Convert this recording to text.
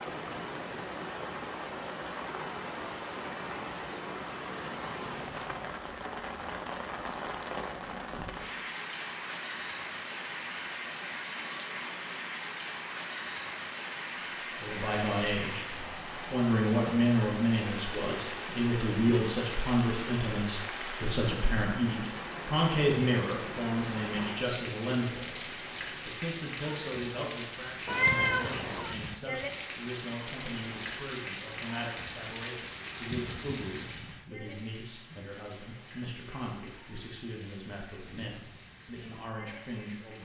A bygone age, wondering what manner of man this was, able to wield such ponderous implements with such apparent ease. A concave mirror forms an image just as a lens will. But since it does so without refraction or motion of the same substance, there is no accompanying dispersion or chromatic aberration. He lives frugally with his niece and her husband, Mr. Congreve, who succeeded him as master of the mint, in an orange fringe over